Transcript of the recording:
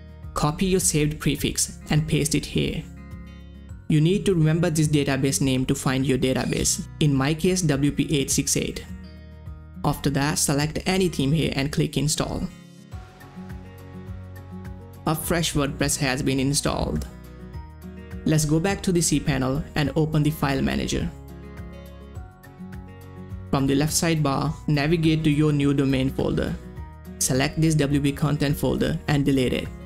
Copy your saved prefix and paste it here. You need to remember this database name to find your database, in my case WP868. After that, select any theme here and click install. A fresh WordPress has been installed. Let's go back to the cPanel and open the file manager. From the left sidebar, navigate to your new domain folder. Select this WP content folder and delete it.